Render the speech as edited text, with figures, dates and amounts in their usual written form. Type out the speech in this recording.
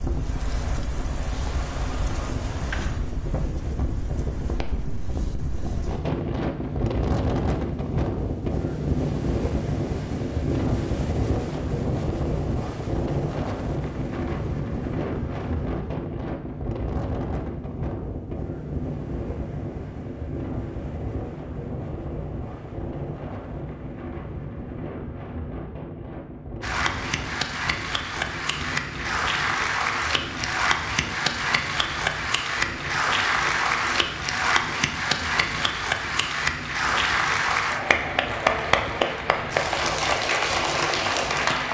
(no speech)